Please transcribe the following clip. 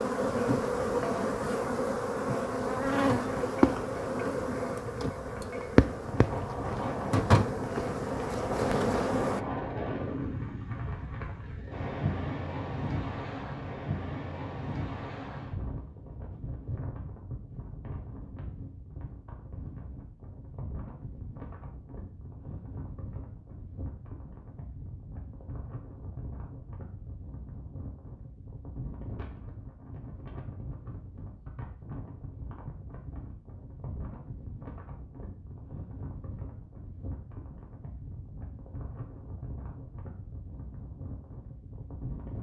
(no speech)